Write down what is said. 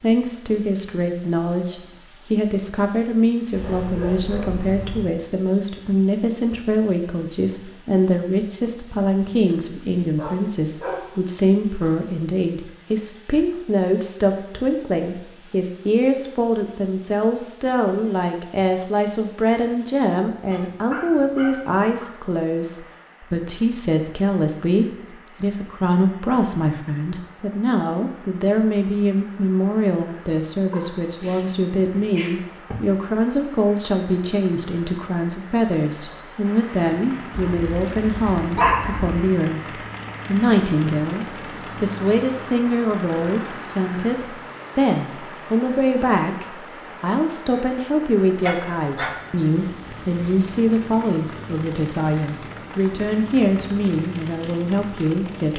Thanks to his great knowledge, he had discovered a means of locomotion compared to which the most magnificent railway coaches and the richest palanquins of Indian princes would seem poor indeed. His pink nose stopped twinkling, his ears folded themselves down like a slice of bread and jam, and Uncle Wiggily's eyes closed. But he said carelessly, "It is a crown of brass, my friend. But now that there may be a memorial of the service which once you did me, your crowns of gold shall be changed into crowns of feathers, and with them you may walk unharmed upon the earth." The nightingale, the sweetest singer of all, chanted, "Then, on the way back, I'll stop and help you with your kite." And you see the folly of a desire. Return here to me and I will help you get